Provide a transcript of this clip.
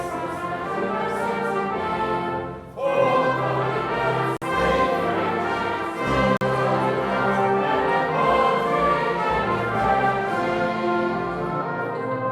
(no speech)